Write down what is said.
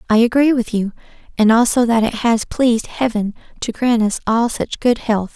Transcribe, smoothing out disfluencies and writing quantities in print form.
I agree with you, and also that it has pleased heaven to grant us all such good health.